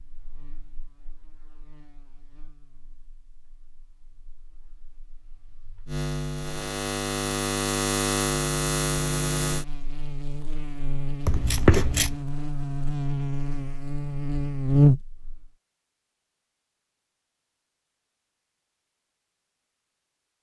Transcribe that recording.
(no speech)